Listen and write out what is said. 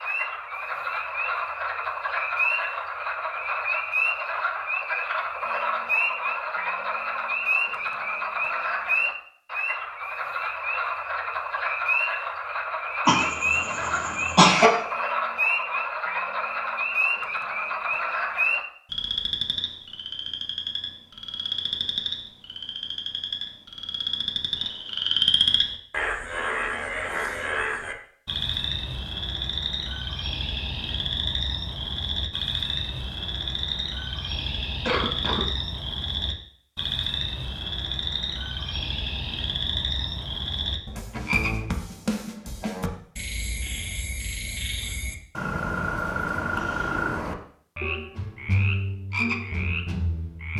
(no speech)